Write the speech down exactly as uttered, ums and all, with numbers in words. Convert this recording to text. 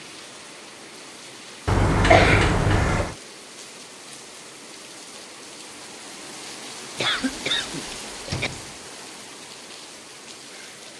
(no speech)